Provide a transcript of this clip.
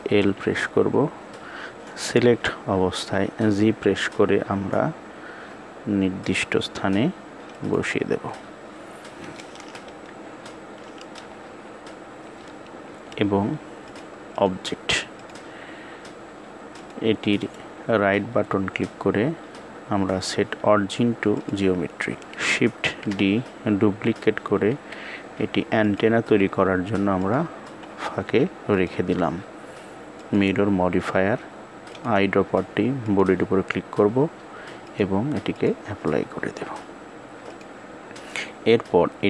এল press করব, select অবস্থায় জি press করে আমরা নির্দিষ্ট স্থানে বসিয়ে দেব। এবং অবজেক্ট এটির রাইট বাটন ক্লিক করে আমরা set origin two geometry, shift D duplicate করে এটি অ্যান্টেনা তৈরি করার জন্য আমরা ফাঁকে রেখে দিলাম। মিরর মডিফায়ার আই ড্রপারটি বডির উপরে ক্লিক করব এবং এটিকে অ্যাপ্লাই করে দেব। এরপর